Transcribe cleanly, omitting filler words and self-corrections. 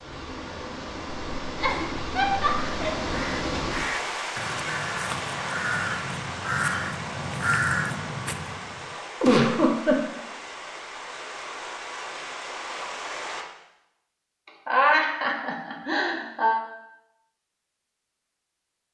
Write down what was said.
(no speech)